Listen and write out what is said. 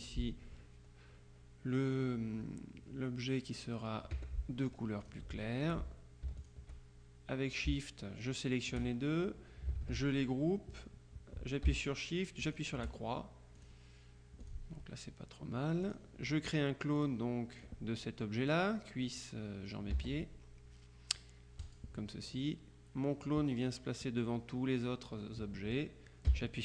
ici l'objet qui sera de couleur plus claire. Avec Shift, je sélectionne les deux, je les groupe, j'appuie sur Shift, j'appuie sur la croix. Donc là c'est pas trop mal. Je crée un clone donc de cet objet-là, cuisse, jambes et pieds, comme ceci. Mon clone il vient se placer devant tous les autres objets. J'appuie